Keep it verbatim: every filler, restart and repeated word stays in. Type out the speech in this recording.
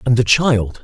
and a child.